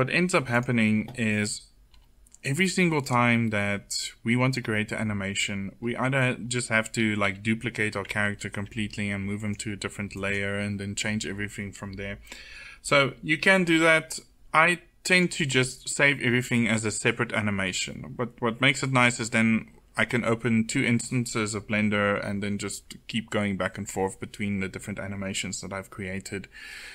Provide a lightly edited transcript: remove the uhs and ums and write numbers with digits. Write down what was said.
What ends up happening is every single time that we want to create an animation, we either just have to like duplicate our character completely and move him to a different layer and then change everything from there. So you can do that. I tend to just save everything as a separate animation. But what makes it nice is then I can open 2 instances of Blender and then just keep going back and forth between the different animations that I've created.